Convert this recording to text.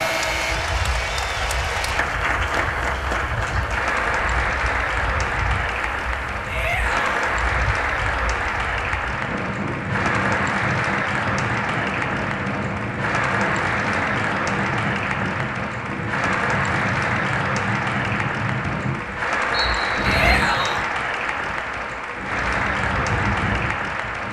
(no speech)